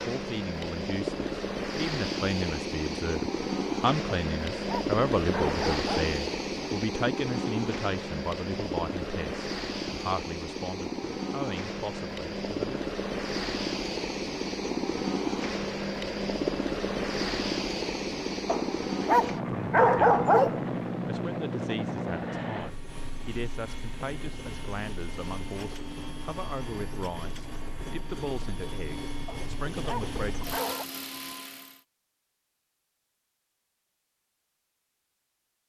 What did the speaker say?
Poor feeding will induce this, even if cleanliness be observed. Uncleanliness, however liberal the bill of fare, will be taken as an invitation by the little biting Tess, and hardly responded to, owing, possibly, to the as when the disease is at its height, it is as contagious as glanders among horses. Cover over with rice, dip the balls into eggs, sprinkle them with bread.